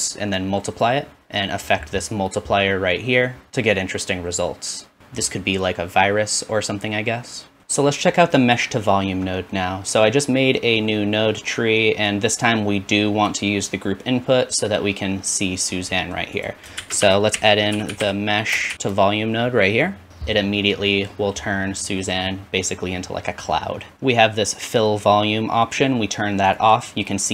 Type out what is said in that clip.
and then multiply it and affect this multiplier right here to get interesting results. This could be like a virus or something, I guess. So let's check out the mesh to volume node now. So I just made a new node tree, and this time we do want to use the group input so that we can see Suzanne right here. So let's add in the mesh to volume node right here. It immediately will turn Suzanne basically into like a cloud. We have this fill volume option. We turn that off. You can see